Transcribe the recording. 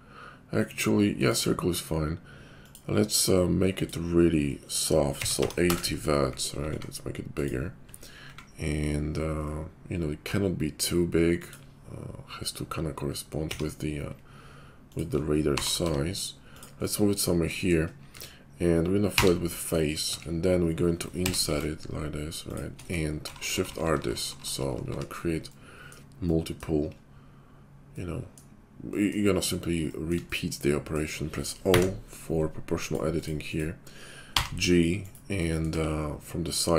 Actually, yeah, circle is fine. Let's make it really soft, so 80 watts, right? Let's make it bigger. And, you know, it cannot be too big. Has to kind of correspond with the radar size. Let's move it somewhere here. And we're gonna fill it with face, and then we're going to insert it like this, right? And Shift R this. So we're gonna create multiple, you know, you're gonna simply repeat the operation. Press O for proportional editing here, G, and from the side